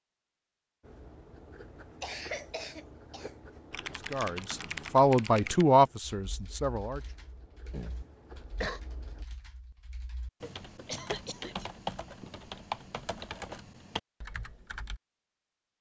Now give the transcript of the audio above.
Guards, followed by 2 officers and several archers.